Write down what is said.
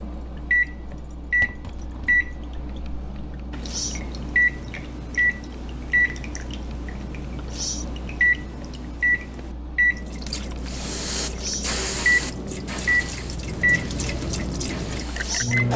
(no speech)